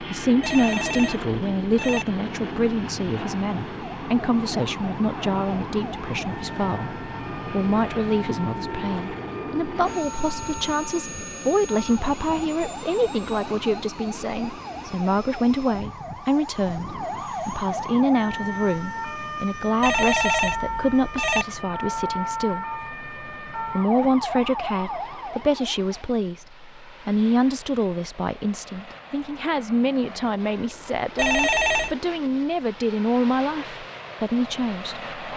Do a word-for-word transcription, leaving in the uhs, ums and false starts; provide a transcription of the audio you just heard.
He seemed to know instinctively when a little of the natural brilliancy of his manner and conversation would not jar on the deep depression of his father, or might relieve his mother's pain. "And above all possible chances, avoid letting Papa hear anything like what you have just been saying." So Margaret went away, and returned, and passed in and out of the room in a glad restlessness that could not be satisfied with sitting still. The more wants Frederick had, the better she was pleased, and he understood all this by instinct. "Thinking has many a time made me sad, darling, but doing never did in all my life." Suddenly changed,